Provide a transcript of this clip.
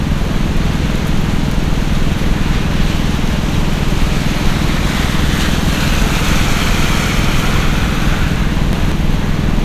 (no speech)